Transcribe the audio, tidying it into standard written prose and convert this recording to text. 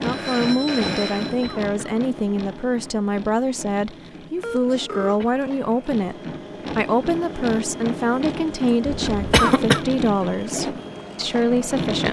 Not for a moment did I think there was anything in the purse till my brother said, "You foolish girl, why don't you open it?" I opened the purse and found it contained a check for $50. Surely sufficient.